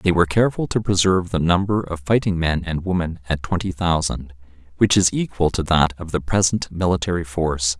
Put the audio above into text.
They were careful to preserve the number of fighting men and women at 20,000, which is equal to that of the present military force.